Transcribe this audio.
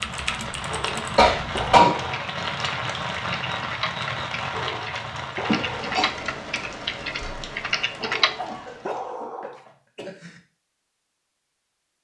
(no speech)